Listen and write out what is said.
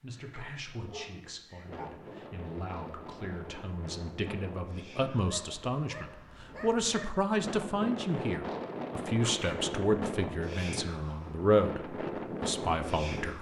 Mr. Ashwood, she exploded, in loud, clear tones indicative of the utmost astonishment. What a surprise to find you here! A few steps toward the figure advancing along the road. The spy followed her